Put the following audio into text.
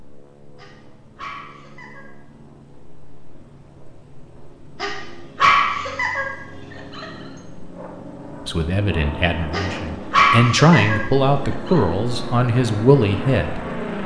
With evident admiration, and trying to pull out the curls on his woolly head.